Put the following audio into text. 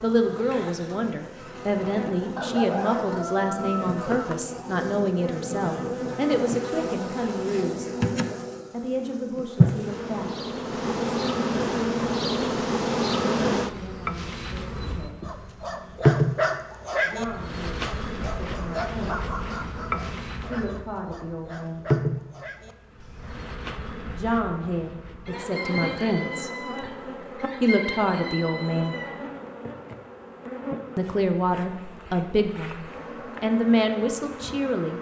The little girl was a wonder. Evidently, she had muffled his last name on purpose, not knowing it herself, and it was a quick and cunning ruse. At the edge of the bushes he looked back. It was Slinky still weeping. Then the little grandmother stroked his head. "Gone, dear, but to my parents." He looked hard at the old man. "John had, except to my parents." He looked hard at the old man. The clear water, a big one, and the man whistled cheerily